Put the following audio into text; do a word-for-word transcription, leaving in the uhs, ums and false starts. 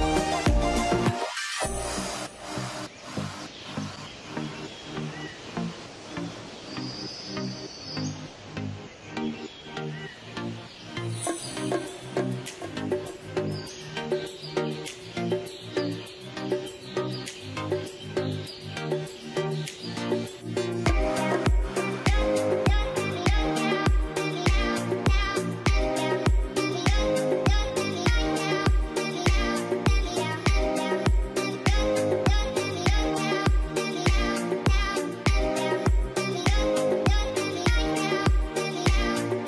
(no speech)